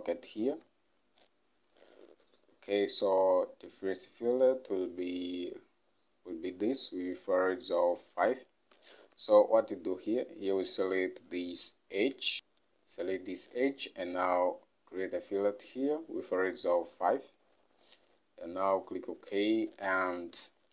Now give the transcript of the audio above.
get here. Okay, so the first fillet will be this with average of 5. So what you do here, you will select this edge, and now create a fillet here with average of 5, and now click OK, and